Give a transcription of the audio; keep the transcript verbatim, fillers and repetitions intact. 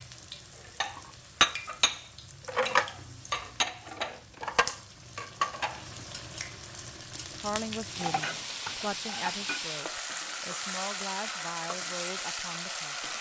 Tarling was waiting, clutching at his throat, a small glass vial rolled upon the top.